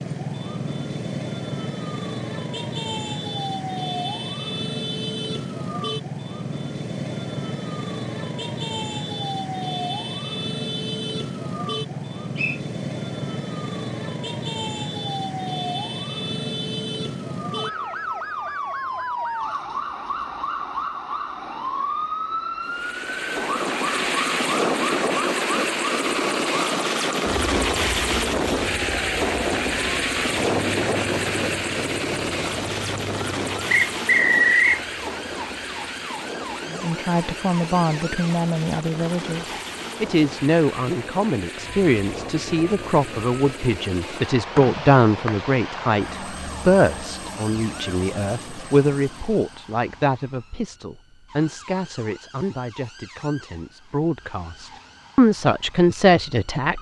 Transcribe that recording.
Tried to form a bond between them and the other villagers. It is no uncommon experience to see the crop of a wood pigeon that is brought down from a great height burst on reaching the earth with a report like that of a pistol and scatter its undigested contents broadcast. One such concerted attack